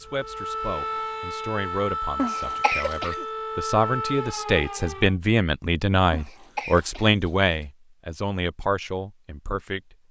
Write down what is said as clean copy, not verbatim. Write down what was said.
Webster spoke, and Story wrote upon the subject, however, the sovereignty of the states has been vehemently denied, or explained away, as only a partial, imperfect,